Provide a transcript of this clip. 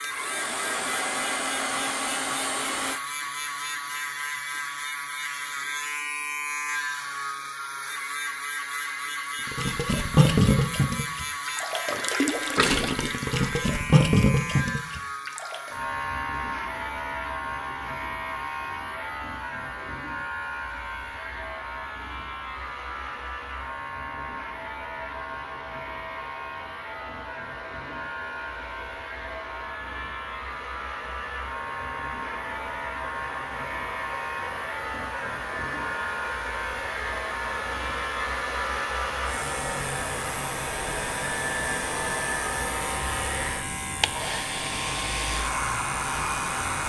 (no speech)